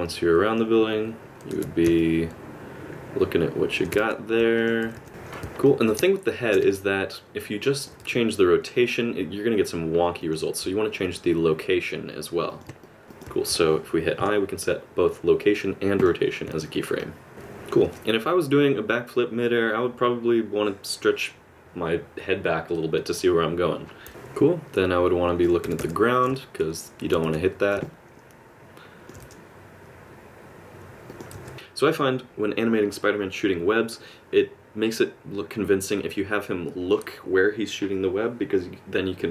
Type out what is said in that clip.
Once you're around the building, you would be looking at what you got there. Cool, and the thing with the head is that if you just change the rotation, you're going to get some wonky results, so you want to change the location as well. Cool, so if we hit I, we can set both location and rotation as a keyframe. Cool, and if I was doing a backflip midair, I would probably want to stretch my head back a little bit to see where I'm going. Cool, then I would want to be looking at the ground, because you don't want to hit that. So I find when animating Spider-Man shooting webs, it makes it look convincing if you have him look where he's shooting the web, because then you can